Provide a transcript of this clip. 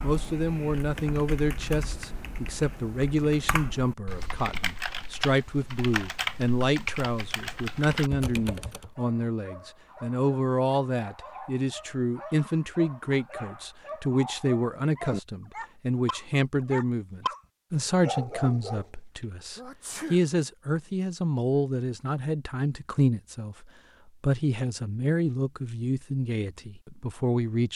Most of them wore nothing over their chests except the regulation jumper of cotton, striped with blue, and light trousers with nothing underneath on their legs, and over all that, it is true, infantry greatcoats to which they were unaccustomed and which hampered their movements. The sergeant comes up to us. He is as earthy as a mole that has not had time to clean itself, but he has a merry look of youth and gaiety before we reach